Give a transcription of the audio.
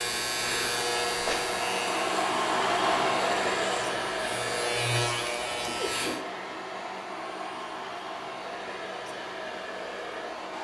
(no speech)